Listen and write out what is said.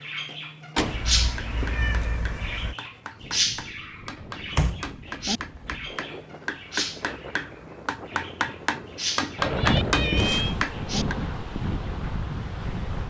(no speech)